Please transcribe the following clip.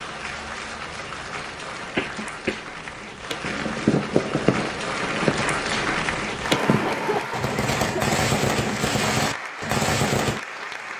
(no speech)